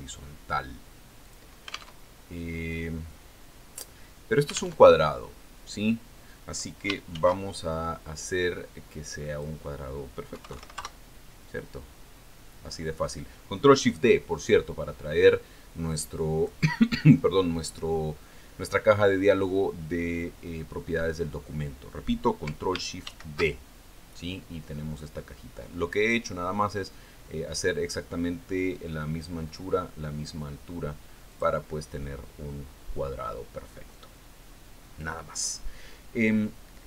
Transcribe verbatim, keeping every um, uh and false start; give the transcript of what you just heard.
horizontal. Eh, pero esto es un cuadrado, ¿sí? Así que vamos a hacer que sea un cuadrado perfecto, ¿cierto? Así de fácil. Control Shift D, por cierto, para traer nuestro, perdón, nuestro, nuestra caja de diálogo de eh, propiedades del documento. Repito, Control Shift D, ¿sí? Y tenemos esta cajita. Lo que he hecho nada más es eh, hacer exactamente la misma anchura, la misma altura, para pues tener un cuadrado perfecto. Nada más. Eh,